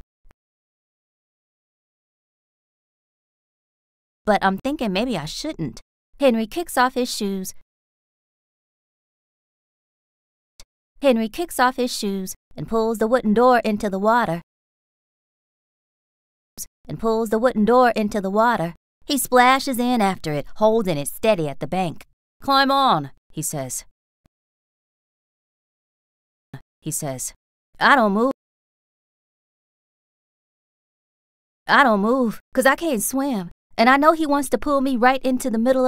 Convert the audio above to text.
But I'm thinking maybe I shouldn't. Henry kicks off his shoes. Henry kicks off his shoes and pulls the wooden door into the water. He splashes in after it, holding it steady at the bank. "Climb on," he says. I don't move, 'cause I can't swim, and I know he wants to pull me right into the middle